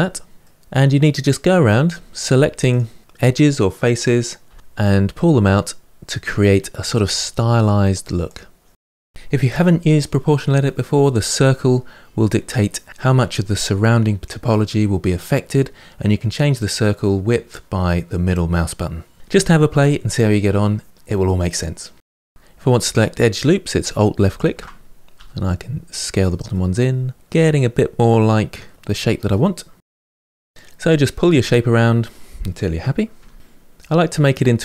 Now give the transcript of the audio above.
that. And you need to just go around selecting edges or faces and pull them out to create a sort of stylized look. If you haven't used Proportional Edit before, the circle will dictate how much of the surrounding topology will be affected, and you can change the circle width by the middle mouse button. Just have a play and see how you get on. It will all make sense. If I want to select edge loops, it's Alt left click, and I can scale the bottom ones in, getting a bit more like the shape that I want. So just pull your shape around until you're happy. I like to make it into